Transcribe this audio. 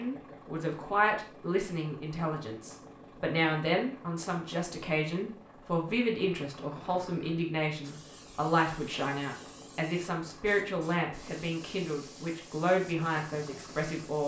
was of quiet, listening intelligence, but now and then, on some just occasion, for vivid interest or wholesome indignation, a light would shine out, as if some spiritual lamp had been kindled which glowed behind those expressive orbs.